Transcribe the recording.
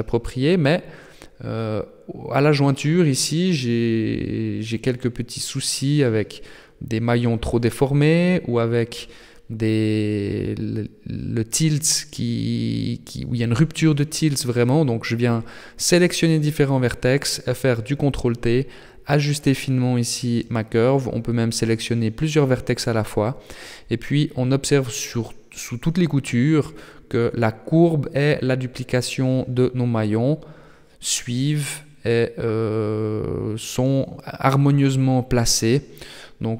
approprié, mais à la jointure ici j'ai quelques petits soucis avec des maillons trop déformés ou avec le tilt où il y a une rupture de tilt vraiment. Donc je viens sélectionner différents vertex et faire du CTRL-T, ajuster finement ici ma curve. On peut même sélectionner plusieurs vertex à la fois et puis on observe sous toutes les coutures que la courbe et la duplication de nos maillons suivent et sont harmonieusement placés. Donc